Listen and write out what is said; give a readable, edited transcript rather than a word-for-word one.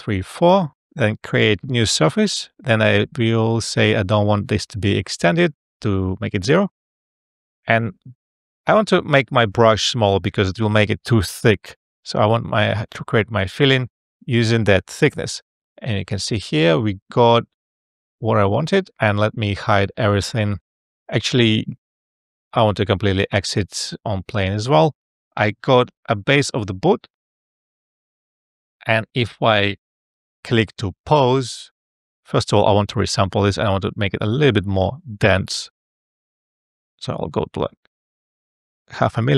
3, 4, then create new surface. Then I will say I don't want this to be extended to make it 0. And I want to make my brush small because it will make it too thick. So I want to create my fill-in using that thickness. And you can see here we got what I wanted. And let me hide everything. Actually, I want to completely exit on plane as well. I got a base of the boot. And if I click to pose, first of all, I want to resample this and I want to make it a little bit more dense. So I'll go to like 0.5 mm.